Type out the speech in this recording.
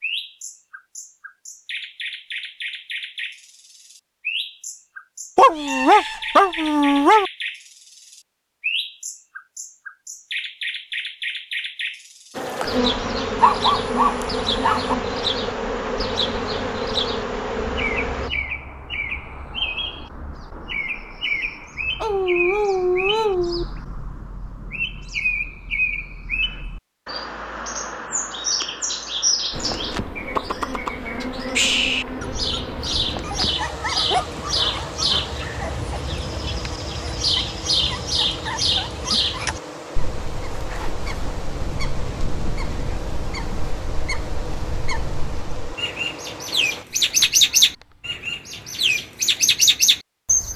(no speech)